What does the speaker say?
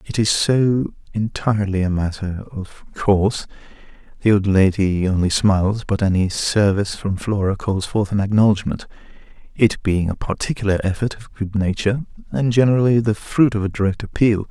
It is so entirely a matter of course. The old lady only smiles, but any service from Flora calls forth an acknowledgment, it being a particular effort of good nature, and generally the fruit of a direct appeal.